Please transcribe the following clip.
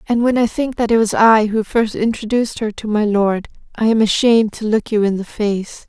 And when I think that it was I who first introduced her to my lord, I am ashamed to look you in the face.